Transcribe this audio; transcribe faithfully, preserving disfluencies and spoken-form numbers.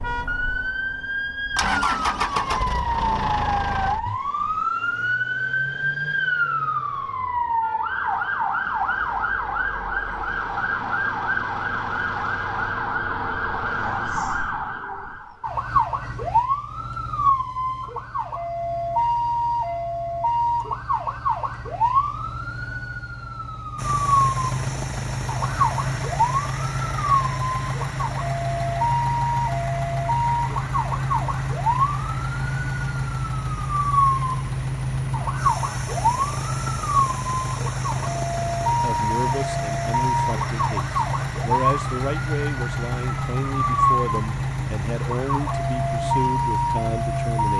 Whereas the right way was lying plainly before them and had only to be pursued with time to terminate.